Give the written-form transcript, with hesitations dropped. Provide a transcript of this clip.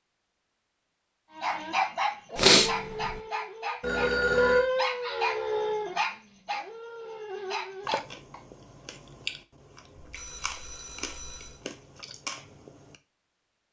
(no speech)